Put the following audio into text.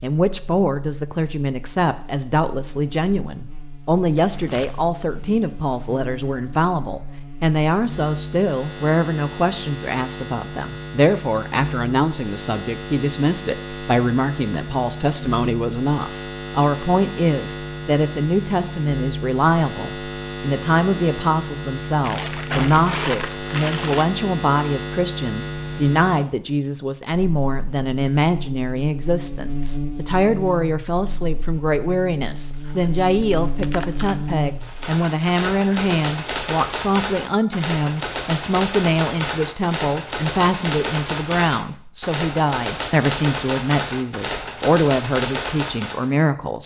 and which 4 does the clergyman accept as doubtlessly genuine? Only yesterday all 13 of Paul's letters were infallible, and they are so still wherever no questions are asked about them. Therefore, after announcing the subject, he dismissed it by remarking that Paul's testimony was enough. Our point is that if the New Testament is reliable, in the time of the apostles themselves, the Gnostics, an influential body of Christians, denied that Jesus was any more than an imaginary existence. The tired warrior fell asleep from great weariness. Then Jael picked up a tent peg, and with a hammer in her hand, walked softly unto him, and smote the nail into his temples, and fastened it into the ground. So he died. Never seems to have met Jesus, or to have heard of his teachings or miracles.